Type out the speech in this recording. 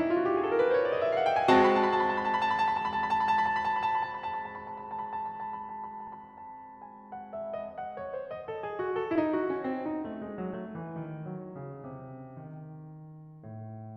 (no speech)